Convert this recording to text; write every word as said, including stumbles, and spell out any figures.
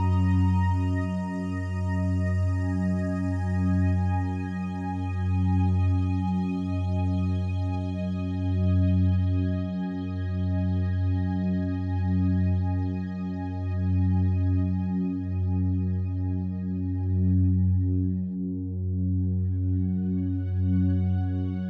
(no speech)